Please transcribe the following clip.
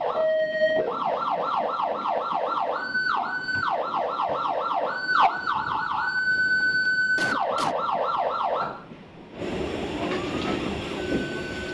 (no speech)